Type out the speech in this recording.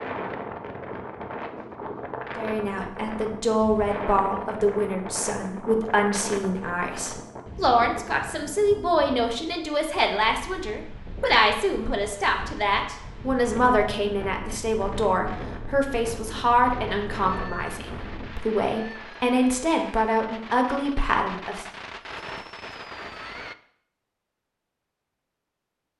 Staring out at the dull red ball of the wintered sun with unseeing eyes. Lawrence got some silly boy notion into his head last winter, but I soon put a stop to that. When his mother came in at the stable door, her face was hard and uncompromising. The way, and instead brought out an ugly pattern of